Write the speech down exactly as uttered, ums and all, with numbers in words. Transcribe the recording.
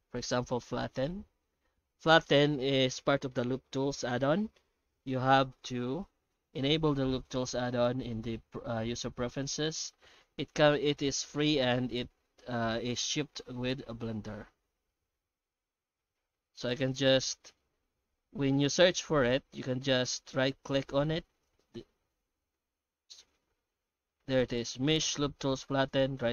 For example, flatten. Flatten is part of the Loop Tools add-on. You have to enable the Loop Tools add-on in the uh, user preferences. It can, it is free and it uh, is shipped with a Blender. So I can just, when you search for it, you can just right click on it. There it is, Mesh Loop Tools Flatten. Right